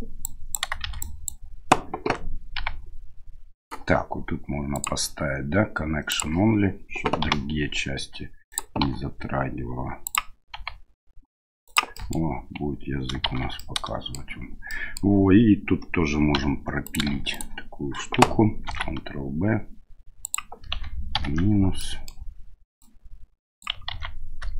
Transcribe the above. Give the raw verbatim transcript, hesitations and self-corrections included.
Так, вот тут можно поставить, да, connection only, чтобы другие части не затрагивало. О, будет язык у нас показывать. О, и тут тоже можем пропилить такую штуку. контрол бэ. Минус.